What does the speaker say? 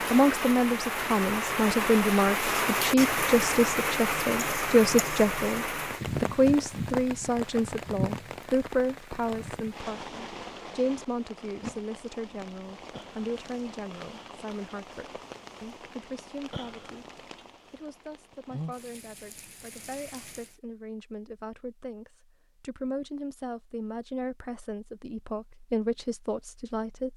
Amongst the members of Commons might have been remarked the Chief Justice of Chester, Joseph Jeffrey, the Queen's 3 Sergeants-at-Law, Hooper, Powis and Parker, James Montague, Solicitor General, and the Attorney General, Simon Hartford, with Christian gravity. It was thus that my father endeavoured, by the very efforts and arrangement of outward things, to promote in himself the imaginary presence of the epoch in which his thoughts delighted.